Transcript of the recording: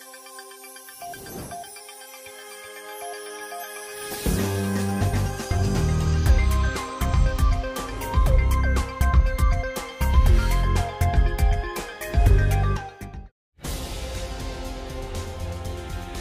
(no speech)